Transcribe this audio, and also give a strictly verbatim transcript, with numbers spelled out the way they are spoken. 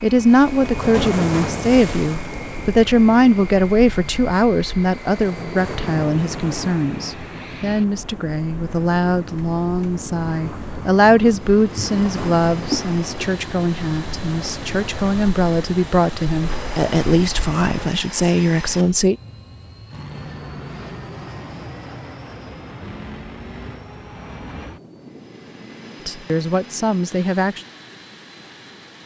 It is not what the clergyman may say of you, but that your mind will get away for two hours from that other reptile and his concerns." Then Mister Grey, with a loud, long sigh, allowed his boots and his gloves and his church-going hat and his church-going umbrella to be brought to him. "At least five, I should say, Your Excellency." Here's what sums they have actually